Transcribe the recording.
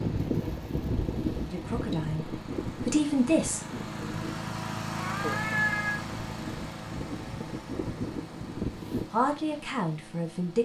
A crocodile. But even this... hardly account for a vindictive